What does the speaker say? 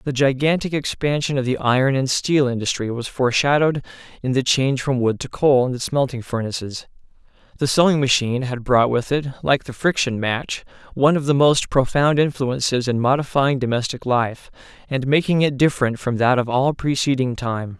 The gigantic expansion of the iron and steel industry was foreshadowed in the change from wood to coal in the smelting furnaces. The sewing machine had brought with it, like the friction match, one of the most profound influences in modifying domestic life and making it different from that of all preceding time.